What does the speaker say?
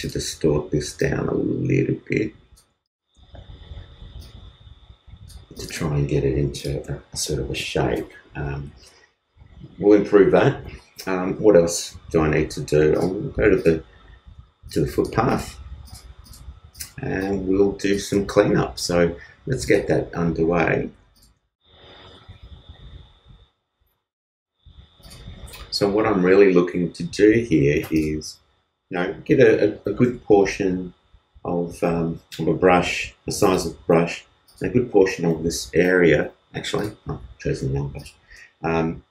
to distort this down a little bit to try and get it into a sort of a shape. We'll improve that. What else do I need to do? I'll go to the footpath and we'll do some cleanup. So let's get that underway. So what I'm really looking to do here is, get a good portion of a brush, the size of the brush, a good portion of this area. Actually, I've chosen the wrong brush.